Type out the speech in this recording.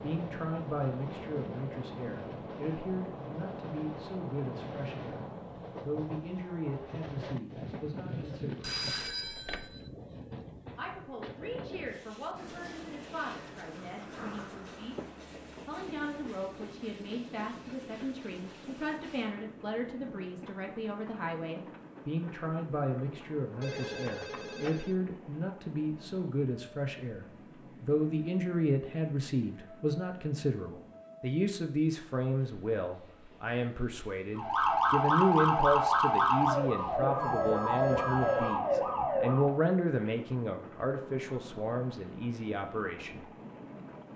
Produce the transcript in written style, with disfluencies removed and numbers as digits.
Being tried by a mixture of nitrous air, it appeared not to be so good as fresh air, though the injury it had received was not considerable. I propose 3 cheers for Walter Perkins and his father, cried Ned, springing to his feet. Pulling down at the rope which he had made fast to the second tree, he caused a banner to flutter to the breeze directly over the highway. Being tried by a mixture of nitrous air, it appeared not to be so good as fresh air, though the injury it had received was not considerable. The use of these frames will, I am persuaded, give a new impulse to the easy and profitable management of bees, and will render the making of artificial swarms an easy operation.